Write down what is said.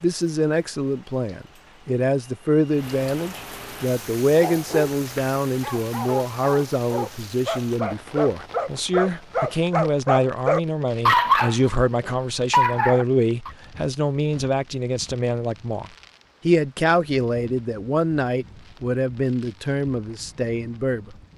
This is an excellent plan. It has the further advantage that the wagon settles down into a more horizontal position than before. Monsieur, a king who has neither army nor money, as you have heard my conversation with my brother Louis, has no means of acting against a man like moi. He had calculated that one night would have been the term of his stay in Bourbon.